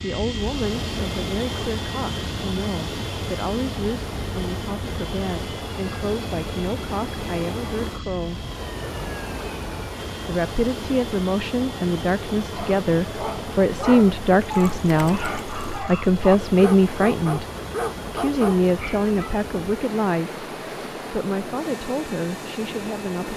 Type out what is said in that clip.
The old woman was a very queer cock, I know, that always roosted on the top of the bed, and crowed like no cock I ever heard crow. The rapidity of the motion and the darkness together, for it seemed darkness now, I confess made me frightened, accusing me of telling a pack of wicked lies, but my father told her she should have an opportunity